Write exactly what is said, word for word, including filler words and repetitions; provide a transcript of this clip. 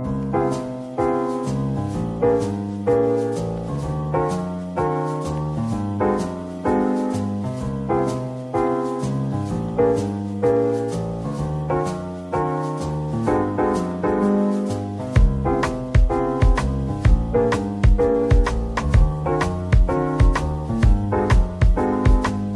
(no speech)